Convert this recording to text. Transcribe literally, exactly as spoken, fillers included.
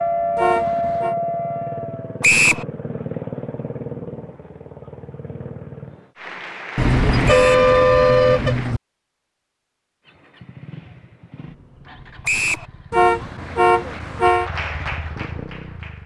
(no speech)